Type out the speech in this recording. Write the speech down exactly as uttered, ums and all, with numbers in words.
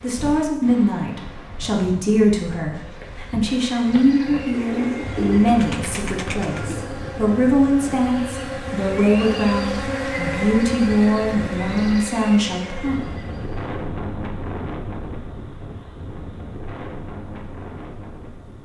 The stars of midnight shall be dear to her, and she shall lead her ear many a secret place, where riverlands dance, their wayward round, and beauty born of warm sound shall come.